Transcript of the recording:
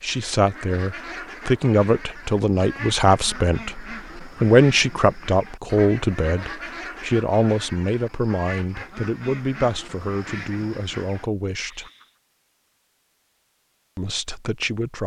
She sat there, thinking of it till the night was half spent, and when she crept up cold to bed, she had almost made up her mind that it would be best for her to do as her uncle wished. That she would try